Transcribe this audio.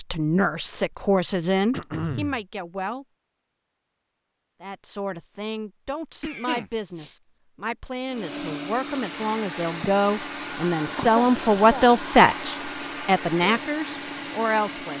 to nurse sick horses in. He might get well. That sort of thing don't suit my business. My plan is to work them as long as they'll go and then sell them for what they'll fetch, at the knackers or elsewhere.